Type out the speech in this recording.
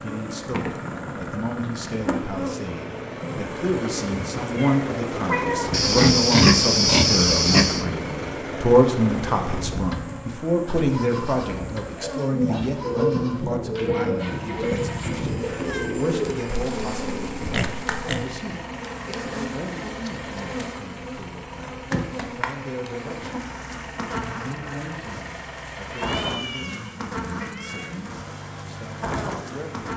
and spoke, but the moment he scaled the palisade, he had clearly seen some one of the convicts running along the southern spur of Mount Freedom, towards whom Top had sprung. Before putting their project of exploring the yet unknown parts of the island into execution, he wished to get all possible information. It was he, and only he, who had discovered the fatal ground, planned their defection, and he knew then, too, that they were probably in the same spot. Stop where?